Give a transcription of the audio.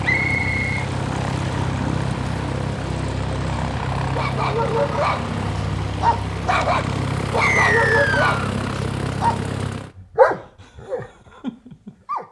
(no speech)